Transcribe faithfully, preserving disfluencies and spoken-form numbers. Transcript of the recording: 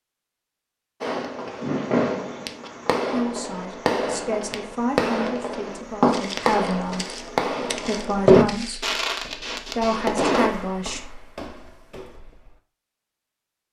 Inside, scarcely five hundred feet above the caravan, led by Hans, thou hast Hagwash.